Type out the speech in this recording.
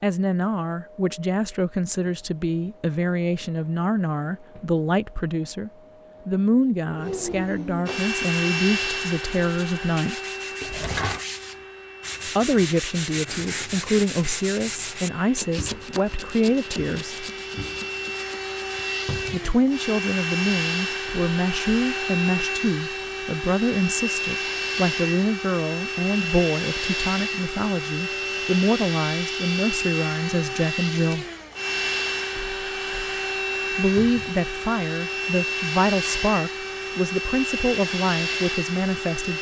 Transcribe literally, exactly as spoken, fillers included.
as Nanar, which Jastrow considers to be a variation of Narnar, the light producer, the moon god scattered darkness and reduced the terrors of night. Other Egyptian deities, including Osiris and Isis, wept creative tears. The twin children of the moon were Mashu and Mashtu, a brother and sister, like the lunar girl and boy of Teutonic mythology, immortalized in nursery rhymes as Jack and Jill. Believed that fire, the vital spark, was the principle of life which was manifested